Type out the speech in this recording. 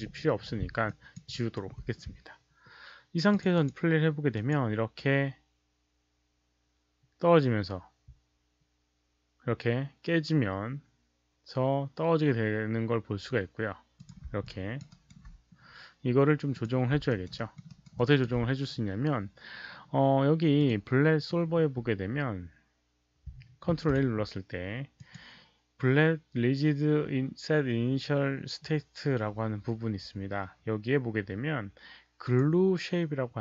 필요 없으니까 지우도록 하겠습니다. 이 상태에서 플레이를 해보게 되면 이렇게 떨어지면서 이렇게 깨지면서 떨어지게 되는 걸 볼 수가 있고요. 이렇게 이거를 좀 조정을 해줘야겠죠. 어떻게 조정을 해줄 수 있냐면 여기 블렛 솔버에 보게 되면 컨트롤 L 눌렀을 때 블렛 리지드 set initial state라고 하는 부분이 있습니다. 여기에 보게 되면 글루 쉐입이라고